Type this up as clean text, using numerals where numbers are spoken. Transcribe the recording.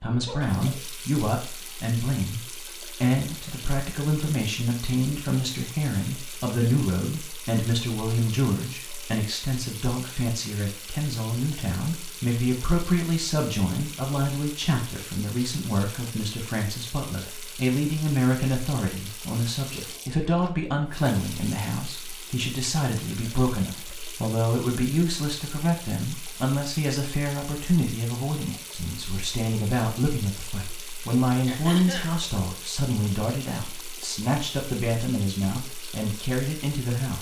Thomas Brown, Youatt, and Blaine. Add to the practical information obtained from Mr. Herring of the New Road and Mr. William George, an extensive dog fancier at Kensal, Newtown, may be appropriately subjoined a lively chapter from the recent work of Mr. Francis Butler, a leading American authority on the subject. If a dog be uncleanly in the house, he should decidedly be broken of, although it would be useless to correct him unless he has a fair opportunity of avoiding it, since we're standing about looking at the fight, when my informant's house dog suddenly darted out, snatched up the bantam in his mouth, and carried it into the house.